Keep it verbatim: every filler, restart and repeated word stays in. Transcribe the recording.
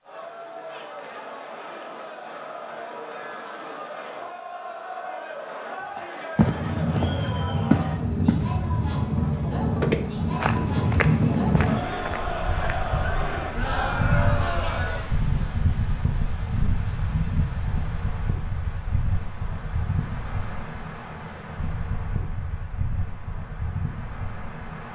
(no speech)